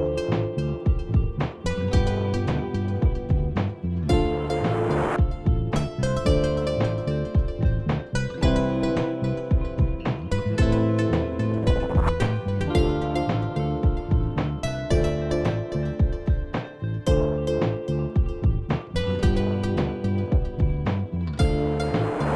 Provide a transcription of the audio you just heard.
(no speech)